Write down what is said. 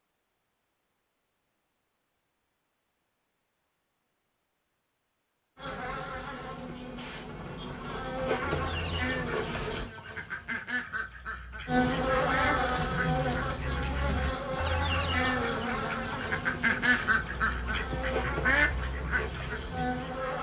(no speech)